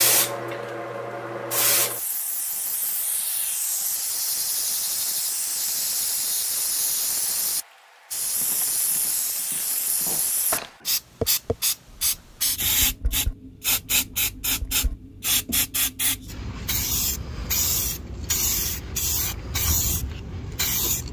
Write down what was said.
(no speech)